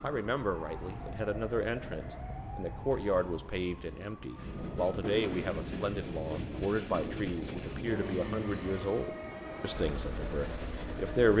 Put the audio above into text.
I remember rightly, it had another entrance, and the courtyard was paved and empty, while today we have a splendid lawn, bordered by trees which appear to be 100 years old. Interesting, said Debray. If there